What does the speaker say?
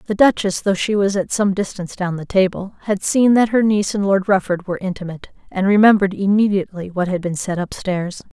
The Duchess, though she was at some distance down the table, had seen that her niece and Lord Rufford were intimate, and remembered immediately what had been said upstairs.